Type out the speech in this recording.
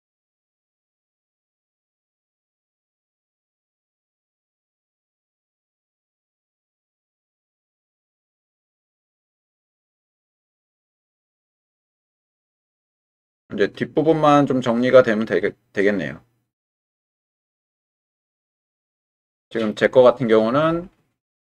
이제 뒷부분만 좀 정리가 되면 되겠네요. 지금 제 거 같은 경우는